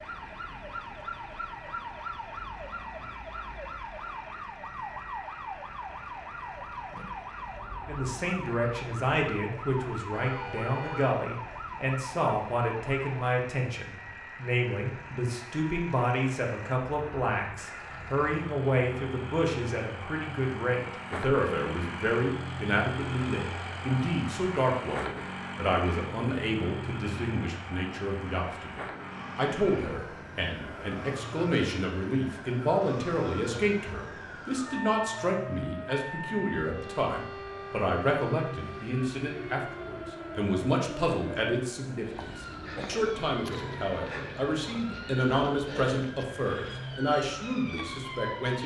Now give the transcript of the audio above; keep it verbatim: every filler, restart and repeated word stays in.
In the same direction as I did, which was right down the gully, and saw what had taken my attention, namely, the stooping bodies of a couple of blacks hurrying away through the bushes at a pretty good rate. The thoroughfare was very inadequately lit. Indeed, so dark was it that I was unable to distinguish the nature of the obstacle. I told her, and an exclamation of relief involuntarily escaped her. This did not strike me as peculiar at the time, but I recollected the incident afterwards, and was much puzzled at its significance. A short time ago, however, I received an anonymous present of furs, and I shrewdly suspect whence